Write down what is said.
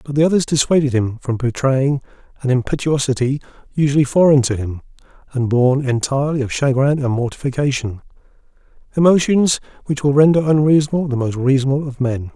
but the others dissuaded him from betraying an impetuosity usually foreign to him, and born entirely of chagrin and mortification, emotions which will render unreasonable the most reasonable of men.